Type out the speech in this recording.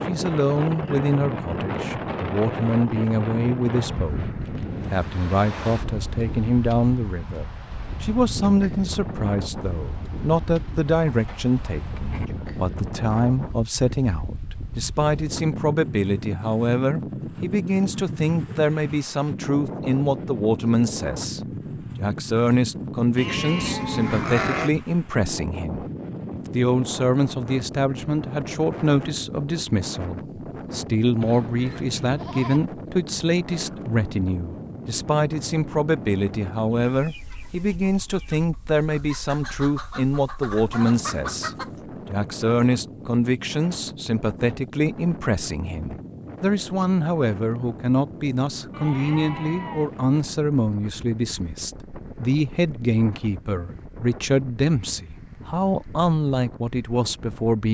She's alone within her cottage, the waterman being away with his pole. Captain Ryecroft has taken him down the river. She was some little surprised, though, not at the direction taken, but the time of setting out. Despite its improbability, however, he begins to think there may be some truth in what the waterman says, Jack's earnest convictions sympathetically impressing him. If the old servants of the establishment had short notice of dismissal, still more brief is that given to its latest retinue. Despite its improbability, however, he begins to think there may be some truth in what the waterman says, Jack's earnest convictions sympathetically impressing him. There is one, however, who cannot be thus conveniently or unceremoniously dismissed. The head gamekeeper, Richard Dempsey. How unlike what it was before being